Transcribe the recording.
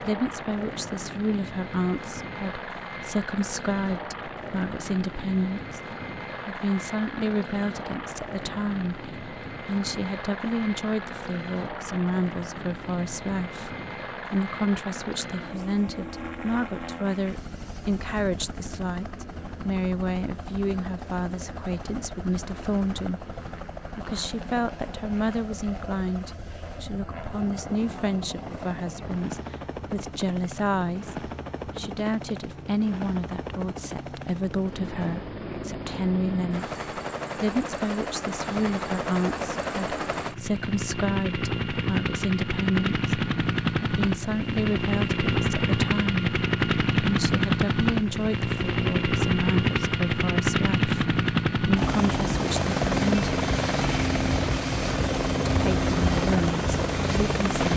limits by which this rule of her aunt's had circumscribed Margaret's independence had been silently rebelled against at the time, and she had doubly enjoyed the free walks and rambles of her forest life, and the contrast which they presented. Margaret rather encouraged this light, merry way of viewing her father's acquaintance with Mr. Thornton, because she felt that her mother was inclined to look upon this new friendship of her husband's with jealous eyes. She doubted if any one of that old set ever thought of her except Henry Lennox. Limits by which this rule of her aunt's had circumscribed Margaret's independence had been silently rebelled against at the time, and she had doubly enjoyed the free walks and rambles of her forest life, and the contrast which they presented to paper in the rooms, as we can see